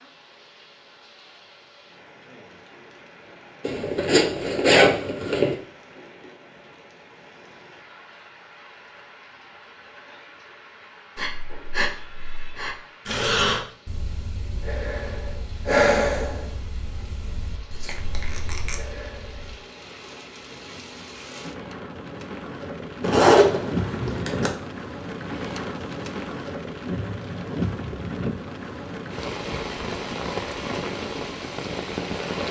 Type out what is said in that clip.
(no speech)